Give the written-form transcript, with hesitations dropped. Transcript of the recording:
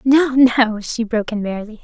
No, she broke in merrily.